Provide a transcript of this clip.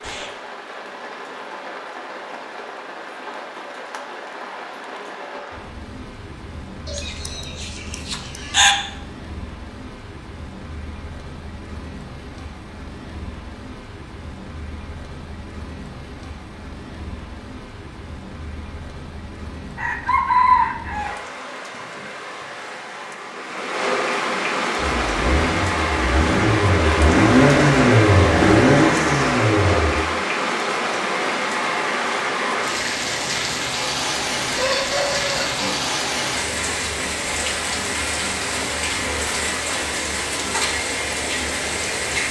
(no speech)